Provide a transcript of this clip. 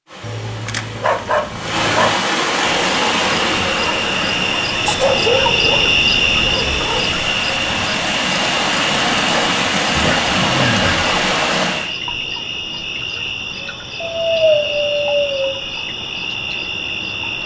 (no speech)